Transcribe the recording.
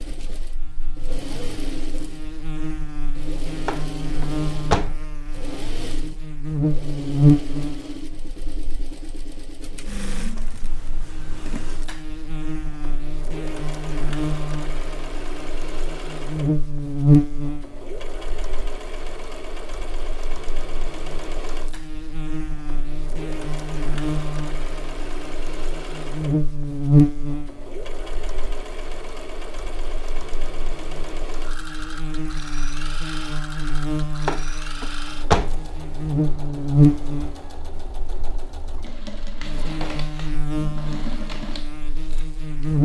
(no speech)